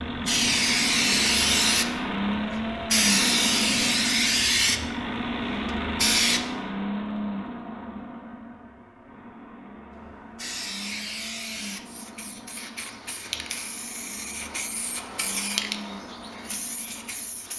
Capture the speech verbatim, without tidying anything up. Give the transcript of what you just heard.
(no speech)